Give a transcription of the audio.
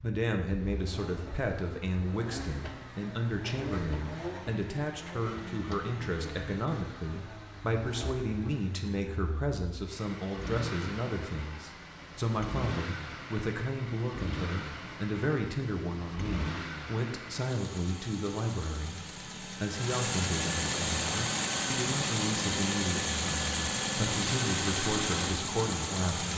Madame had made a sort of pet of Anne Wixton, an under chambermaid, and attached her to her interest economically by persuading me to make her presents of some old dresses and other things. So my father, with a kind look at her, and a very tender one on me, went silently to the library, as he often did at this hour. He did not release it immediately, however, but continued her torture and discordant laughter.